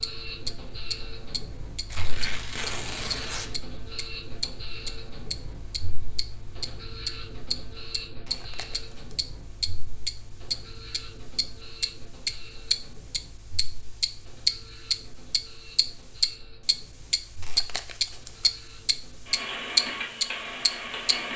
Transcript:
(no speech)